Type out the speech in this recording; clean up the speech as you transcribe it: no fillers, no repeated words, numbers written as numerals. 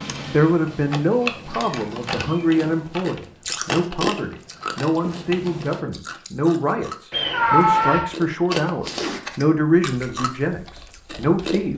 there would have been no problem of the hungry unemployed, no poverty, no unstable government, no riots, no strikes for short hours, no derision of eugenics, no thieves,